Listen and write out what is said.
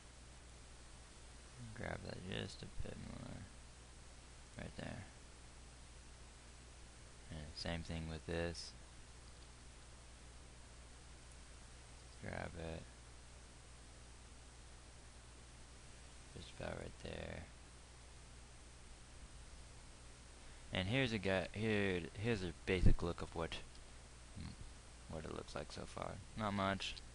Grab that just a bit more. Right there. And same thing with this. Grab it. Just about right there. And here's a basic look of what it looks like so far. Not much.